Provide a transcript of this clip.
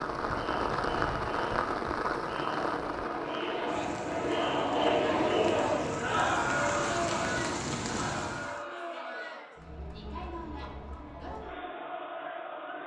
(no speech)